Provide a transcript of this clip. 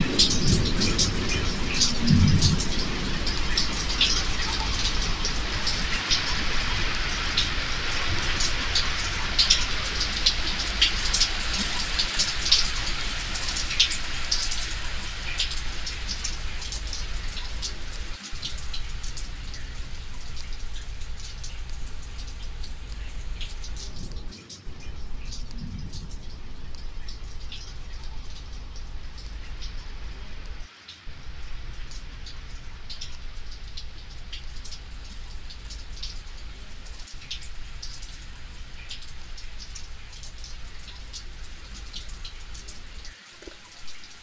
(no speech)